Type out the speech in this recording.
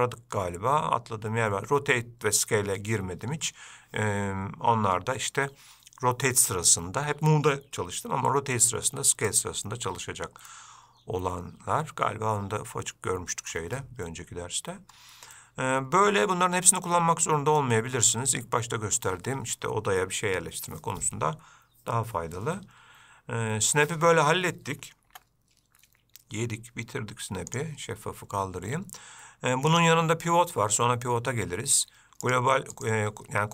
galiba. Atladığım yer var. Rotate ve Scale'e girmedim hiç. Onlar da işte Rotate sırasında, hep Move'da çalıştım ama Rotate sırasında, Scale sırasında çalışacak olanlar. Galiba onu da açık görmüştük bir önceki derste. Böyle bunların hepsini kullanmak zorunda olmayabilirsiniz. İlk başta gösterdiğim işte odaya bir şey yerleştirme konusunda daha faydalı. Snap'i böyle hallettik. Yedik, bitirdik Snap'i. Şeffafı kaldırayım. Bunun yanında pivot var. Sonra pivota geliriz. Global yani